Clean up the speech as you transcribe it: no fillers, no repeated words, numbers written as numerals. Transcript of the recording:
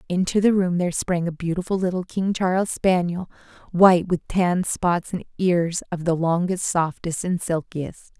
Into the room there sprang a beautiful little King Charles spaniel, white with tan spots and ears of the longest, softest, and silkiest.